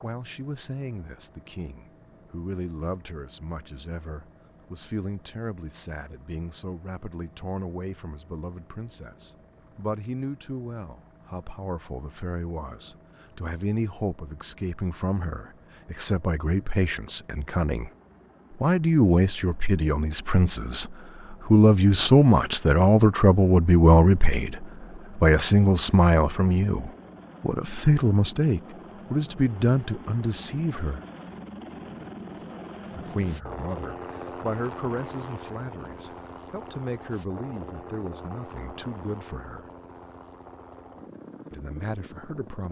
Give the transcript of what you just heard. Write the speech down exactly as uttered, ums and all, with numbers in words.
While she was saying this, the King, who really loved her as much as ever, was feeling terribly sad at being so rapidly torn away from his beloved Princess. But he knew too well how powerful the Fairy was to have any hope of escaping from her except by great patience and cunning. "Why do you waste your pity on these princes, who love you so much that all their trouble would be well repaid by a single smile from you? What a fatal mistake! What is to be done to undeceive her?" The Queen, her mother, by her caresses and flatteries, helped to make her believe that there was nothing too good for her, and the matter for her to promise